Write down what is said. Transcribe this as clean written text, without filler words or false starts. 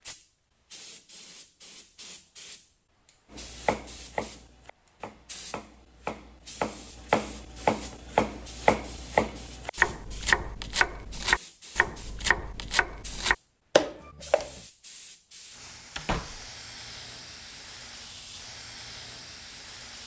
(no speech)